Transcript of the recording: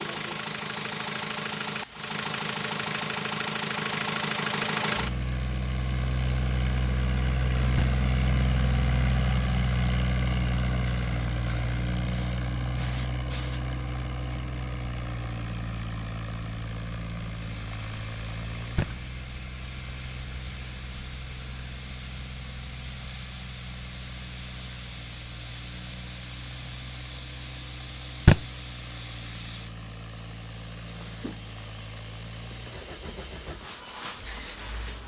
(no speech)